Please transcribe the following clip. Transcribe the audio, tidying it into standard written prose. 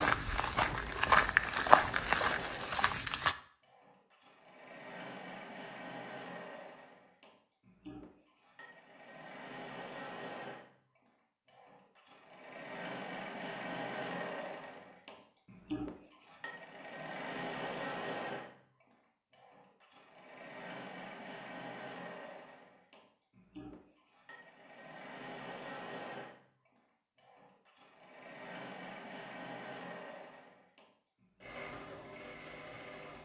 (no speech)